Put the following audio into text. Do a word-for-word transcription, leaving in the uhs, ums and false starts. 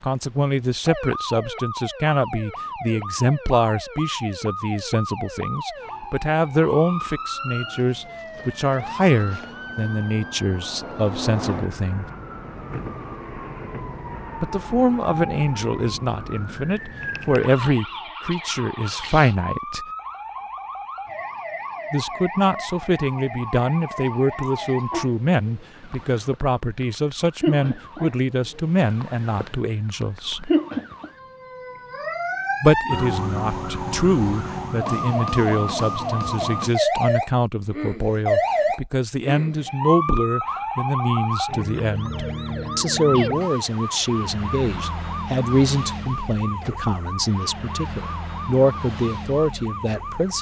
Consequently, the separate substances cannot be the exemplar species of these sensible things, but have their own fixed natures, which are higher than the natures of sensible things. But the form of an angel is not infinite, for every creature is finite. This could not so fittingly be done if they were to assume true men, because the properties of such men would lead us to men and not to angels. But it is not true that the immaterial substances exist on account of the corporeal, because the end is nobler than the means to the end. Necessary wars in which she was engaged had reason to complain of the commons in this particular, nor could the authority of that prince